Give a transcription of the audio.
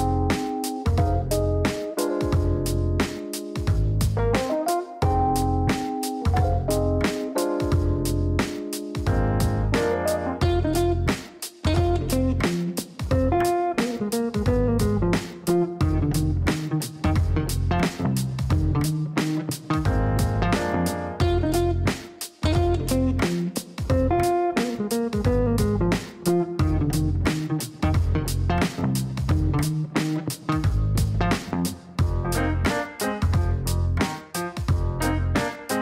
(no speech)